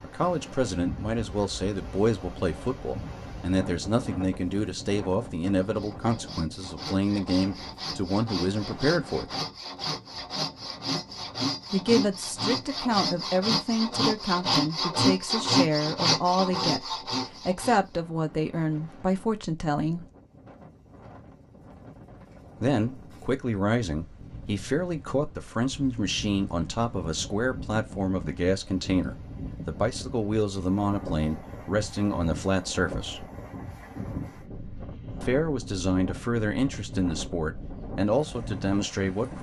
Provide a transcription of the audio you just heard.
A college president might as well say that boys will play football, and that there's nothing they can do to stave off the inevitable consequences of playing the game to one who isn't prepared for it. They give a strict account of everything to their captain, who takes a share of all they get, except of what they earn by fortune-telling. Then, quickly rising, he fairly caught the Frenchman's machine on top of a square platform of the gas container, the bicycle wheels of the monoplane resting on the flat surface. The fair was designed to further interest in the sport and also to demonstrate what